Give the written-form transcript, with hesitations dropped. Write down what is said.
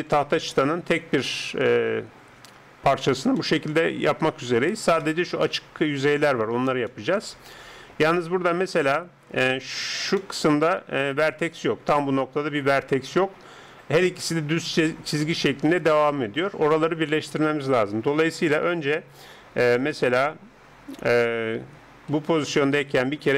tahta çıtanın tek bir parçasını bu şekilde yapmak üzereyiz. Sadece şu açık yüzeyler var. Onları yapacağız. Yalnız burada mesela şu kısımda vertex yok. Tam bu noktada bir vertex yok. Her ikisi de düz çizgi şeklinde devam ediyor. Oraları birleştirmemiz lazım. Dolayısıyla önce mesela bu pozisyondayken bir kere